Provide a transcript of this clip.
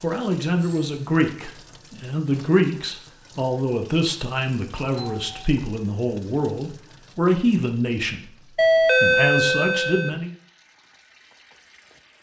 For Alexander was a Greek, and the Greeks, although at this time the cleverest people in the whole world, were a heathen nation, and as such did many